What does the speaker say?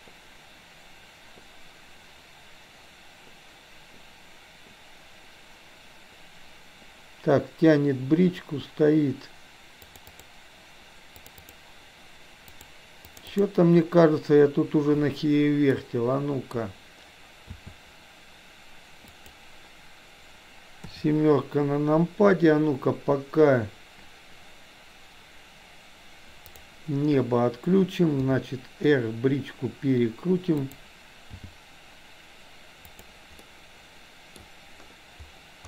Так, тянет бричку, стоит. Что-то мне кажется, я тут уже нахиевертил. А ну-ка. 7 на нампаде. А ну-ка, пока небо отключим, значит, R бричку перекрутим.